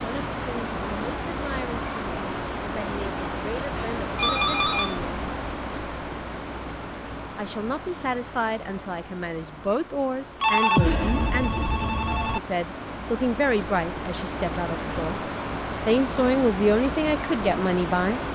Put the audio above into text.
One of the things I most admire in Stephen is that he is a greater friend of Philip than anyone. I shall not be satisfied until I can manage both oars and William and Lucy, she said, looking very bright as she stepped out of the door. Plain sewing was the only thing I could get money by.